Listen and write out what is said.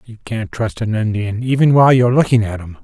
You can't trust an Indian, even while you're looking at him.